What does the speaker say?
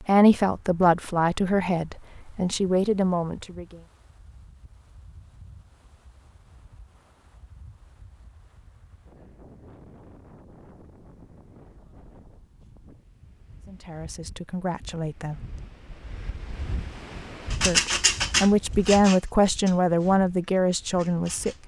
Annie felt the blood fly to her head, and she waited a moment to regain. And terraces to congratulate them. Church, and which began with question whether one of the Garris children was sick.